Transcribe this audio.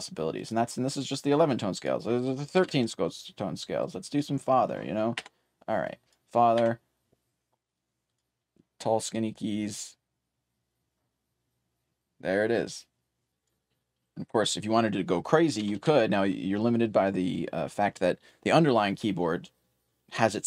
possibilities. And this is just the 11-tone scales. There's the 13-tone scales. Let's do some father, you know? All right. Father. Tall, skinny keys. There it is. And of course, if you wanted to go crazy, you could. Now, you're limited by the fact that the underlying keyboard has its